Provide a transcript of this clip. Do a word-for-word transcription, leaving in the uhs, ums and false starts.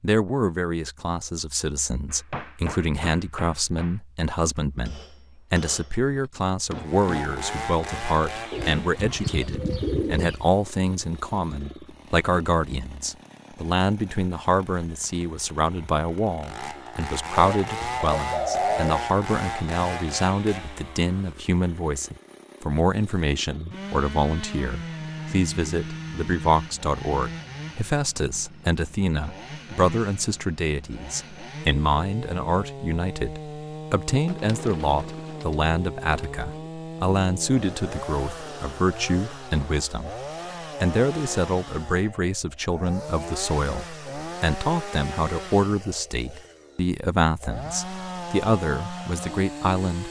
There were various classes of citizens, including handicraftsmen and husbandmen, and a superior class of warriors who dwelt apart and were educated and had all things in common, like our guardians. The land between the harbor and the sea was surrounded by a wall and was crowded with dwellings, and the harbor and canal resounded with the din of human voices. For more information or to volunteer, please visit LibriVox dot org. Hephaestus and Athena, brother and sister deities, in mind and art united, obtained as their lot the land of Attica, a land suited to the growth of virtue and wisdom. And there they settled a brave race of children of the soil, and taught them how to order the state of Athens. The other was the great island